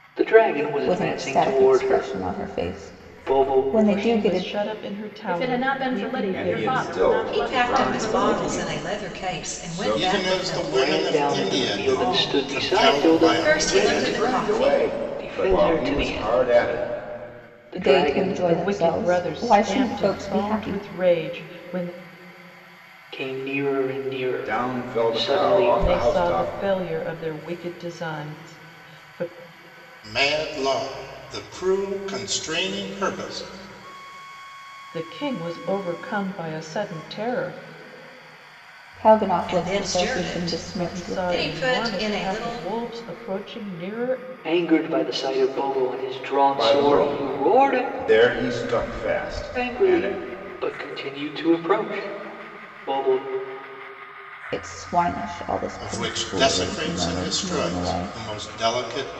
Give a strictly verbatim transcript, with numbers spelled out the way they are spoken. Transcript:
The dragon was advancing toward her. On her face. Bobo, when they do get it shut up in her tower. If it had not been for Lydia, your father. He packed up his bottles in a leather case and went so back with them. Ran down to the field and stood beside Hilda. First he looked at the coffee. Defended her to the end. The dragon enjoyed the wicked brothers. Why shouldn't folks be happy with rage when came nearer and nearer? Down fell the suddenly cow off the they saw top. The failure of their wicked designs. But mad love, the cruel, constraining purpose. The king was overcome by a sudden terror. Kalganov was possessed and dismissed. They put in a little wolves approaching nearer. Angered by the sight of Bobo and his drawn sword, he roared it. There he stuck fast. Angrily, but continued to approach. Bobo. It's swinish, all this. Of which desecrates and destroys the most delicate